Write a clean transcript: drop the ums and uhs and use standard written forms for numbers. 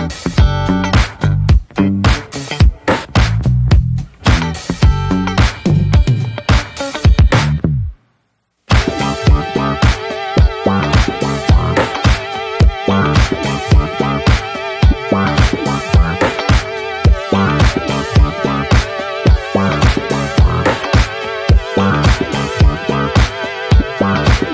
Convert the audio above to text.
(no speech)